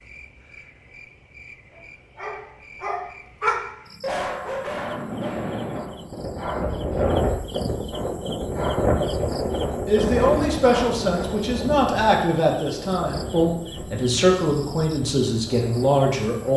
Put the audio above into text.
Is the only special sense which is not active at this time. Well, and his circle of acquaintances is getting larger.